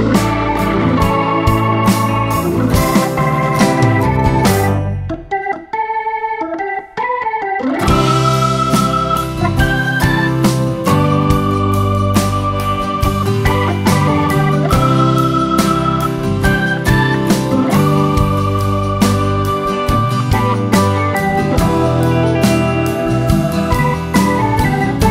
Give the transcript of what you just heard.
(no speech)